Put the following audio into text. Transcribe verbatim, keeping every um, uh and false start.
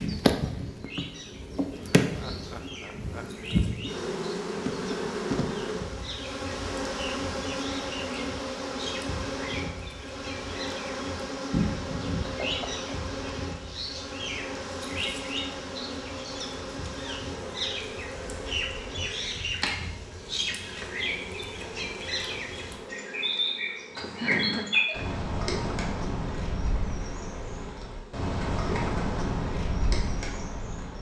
(no speech)